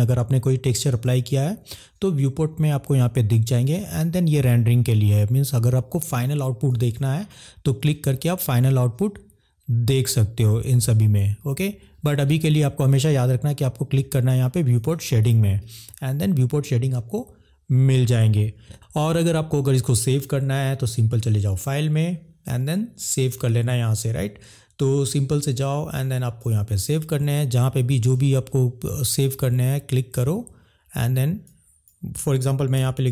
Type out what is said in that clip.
अगर आपने कोई टेक्सचर अप्लाई किया है तो व्यू पोर्ट में आपको यहाँ पे दिख जाएंगे। एंड देन ये रेंडरिंग के लिए है, मीन्स अगर आपको फाइनल आउटपुट देखना है तो क्लिक करके आप फाइनल आउटपुट देख सकते हो इन सभी में। ओके, बट अभी के लिए आपको हमेशा याद रखना है कि आपको क्लिक करना है यहाँ पे व्यू पोर्ट शेडिंग में, and then view port shading आपको मिल जाएंगे। और अगर इसको सेव करना है तो सिंपल चले जाओ फाइल में एंड देन सेव कर लेना है यहाँ से, राइट। तो सिंपल से जाओ एंड देन आपको यहाँ पे सेव करने हैं, जहाँ पे भी जो भी आपको सेव करने हैं क्लिक करो एंड देन फॉर एग्जांपल मैं यहाँ पे